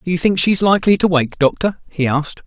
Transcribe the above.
You think she's likely to wake, Doctor? He asked.